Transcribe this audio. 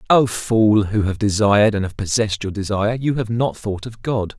O fool, who have desired and have possessed your desire, you have not thought of God.